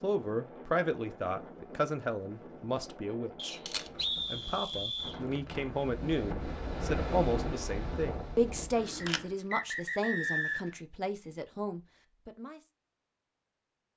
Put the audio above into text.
Clover privately thought that Cousin Helen must be a witch, and Papa, when he came home at noon, said almost the same thing. Big stations, it is much the same as on the country places at home, but my...